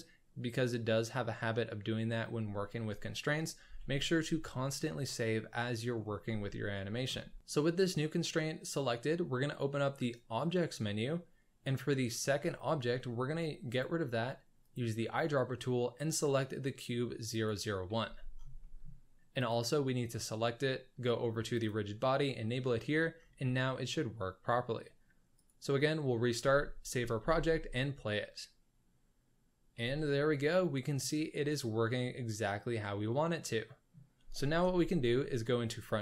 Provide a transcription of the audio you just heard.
because it does have a habit of doing that when working with constraints, make sure to constantly save as you're working with your animation. So with this new constraint selected, we're going to open up the objects menu. And for the second object, we're going to get rid of that, use the eyedropper tool and select the cube 001. And also we need to select it, go over to the rigid body, enable it here, and now it should work properly. So again, we'll restart, save our project and play it. And there we go, we can see it is working exactly how we want it to. So now what we can do is go into front